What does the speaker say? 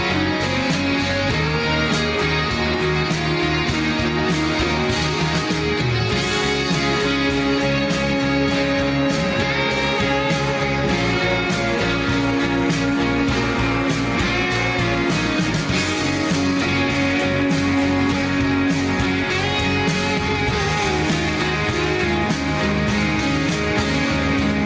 (no speech)